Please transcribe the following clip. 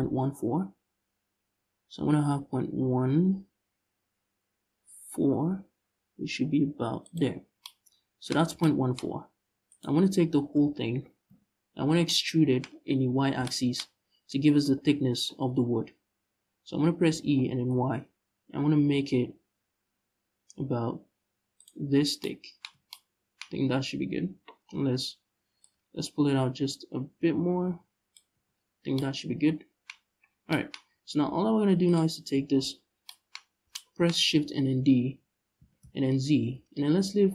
0.14. So I'm going to have 0.14. It should be about there. So that's 0.14. I want to take the whole thing. I want to extrude it in the y-axis to give us the thickness of the wood. So I'm going to press E and then Y. I want to make it about this thick. I think that should be good. Let's pull it out just a bit more. I think that should be good. Alright, so now all I'm going to do now is to take this, press Shift and then D, and then Z, and then let's leave